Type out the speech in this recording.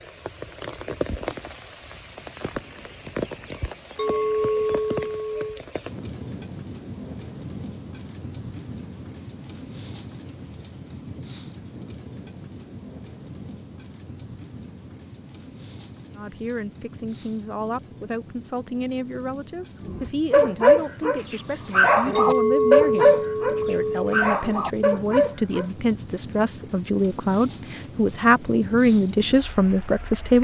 Not here and fixing things all up without consulting any of your relatives? If he isn't, I don't think it's respectable for you to go and live near him, declared Ellen in a penetrating voice, to the intense distress of Julia Cloud, who was happily hurrying the dishes from the breakfast table.